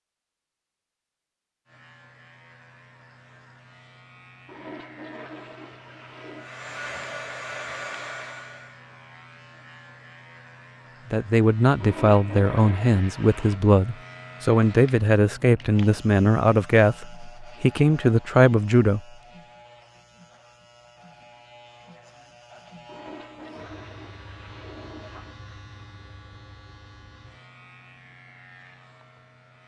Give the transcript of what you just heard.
that they would not defile their own hands with his blood. So when David had escaped in this manner out of Gath, he came to the tribe of Judah.